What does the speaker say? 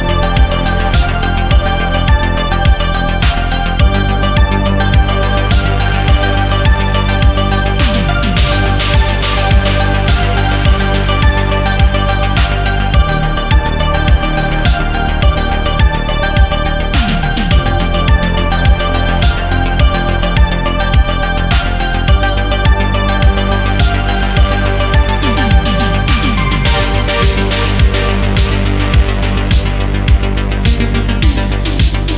(no speech)